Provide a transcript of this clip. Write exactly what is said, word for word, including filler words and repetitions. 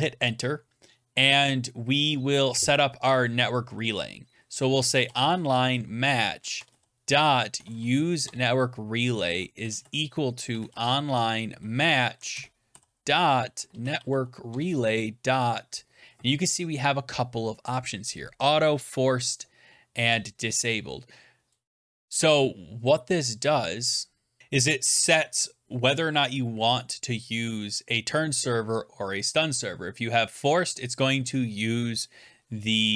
hit enter, and we will set up our network relaying. So we'll say online match dot use network relay is equal to online match dot network relay dot, and you can see we have a couple of options here: auto, forced, and disabled. So what this does is it sets whether or not you want to use a turn server or a stun server. If you have forced, it's going to use the